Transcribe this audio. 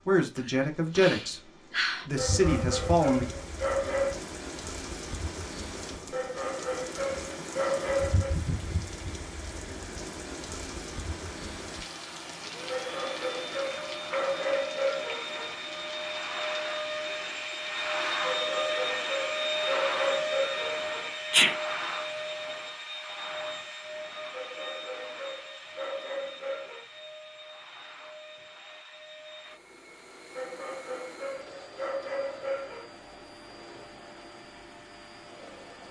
Where's the Jetic of Jetics? This city has fallen.